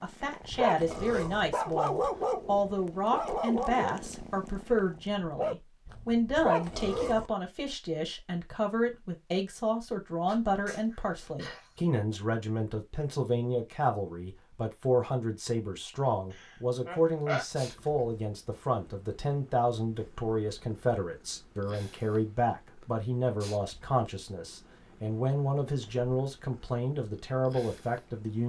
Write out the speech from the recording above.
A fat shad is very nice boiled, although rock and bass are preferred generally. When done, take it up on a fish dish and cover it with egg sauce or drawn butter and parsley. Keenan's regiment of Pennsylvania cavalry, but 400 sabres strong, was accordingly sent full against the front of the 10,000 victorious Confederates and carried back, but he never lost consciousness, and when one of his generals complained of the terrible effect of the Union